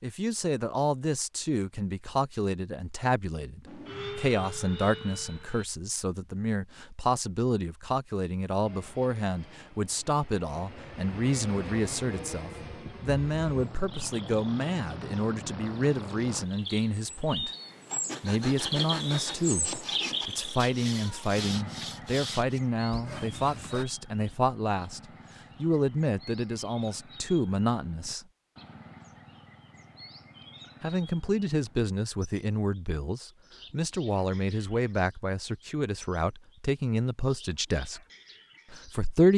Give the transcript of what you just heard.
If you say that all this too can be calculated and tabulated, chaos and darkness and curses, so that the mere possibility of calculating it all beforehand would stop it all and reason would reassert itself, then man would purposely go mad in order to be rid of reason and gain his point. Maybe it's monotonous too. It's fighting and fighting. They are fighting now. They fought first and they fought last. You will admit that it is almost too monotonous. Having completed his business with the inward bills, Mr. Waller made his way back by a circuitous route, taking in the postage desk. For 30